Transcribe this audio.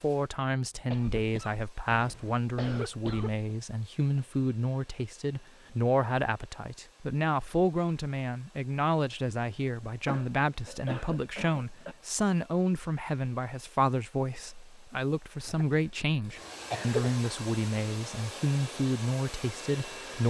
4 times 10 days I have passed wandering this woody maze, and human food nor tasted, nor had appetite. But now, full-grown to man, acknowledged as I hear by John the Baptist, and in public shown, son owned from heaven by his Father's voice, I looked for some great change, wandering this woody maze, and human food nor tasted, nor